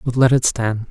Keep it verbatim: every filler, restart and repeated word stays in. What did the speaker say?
but let it stand.